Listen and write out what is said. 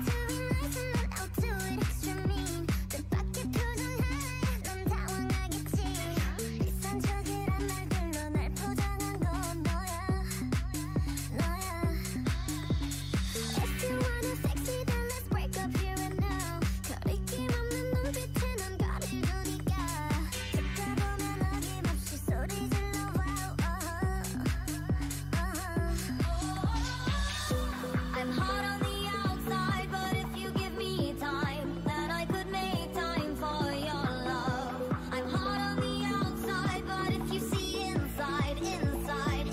(no speech)